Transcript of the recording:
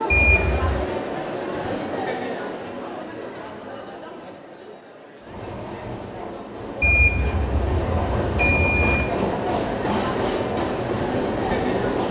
(no speech)